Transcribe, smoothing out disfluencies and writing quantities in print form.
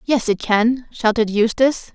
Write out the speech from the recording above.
"Yes, it can," shouted Eustace.